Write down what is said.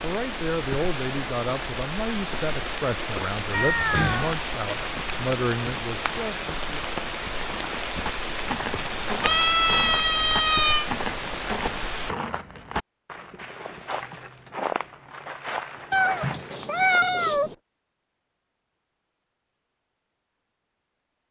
Right there, the old lady got up with a mighty set expression around her lips and marched out, muttering it was just as she